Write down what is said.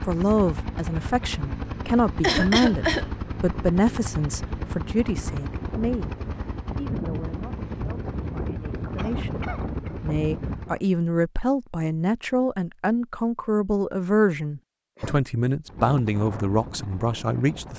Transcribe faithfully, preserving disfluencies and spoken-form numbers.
For love as an affection cannot be commanded, but beneficence for duty's sake may, even though we're not exalted by any inclination, nay, are even repelled by a natural and unconquerable aversion. Twenty minutes bounding over the rocks and brush, I reached the